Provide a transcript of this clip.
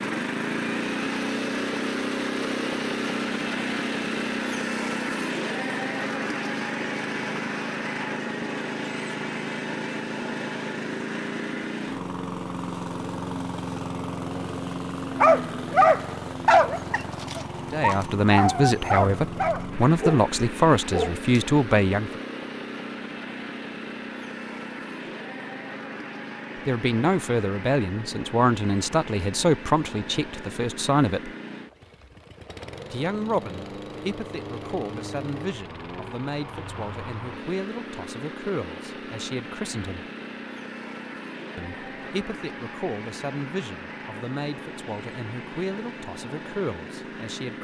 The day after the man's visit, however, one of the Loxley foresters refused to obey young. There had been no further rebellion since Warrenton and Stutley had so promptly checked the first sign of it. To young Robin, epithet recalled a sudden vision of the maid Fitzwalter and her queer little toss of her curls, as she had christened him. Epithet recalled a sudden vision of the maid Fitzwalter and her queer little toss of her curls, as she had